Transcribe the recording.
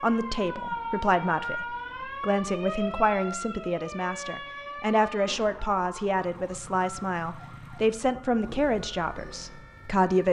"On the table," replied Matvey, glancing with inquiring sympathy at his master, and after a short pause he added with a sly smile, "They've sent from the carriage jobbers." Kadyev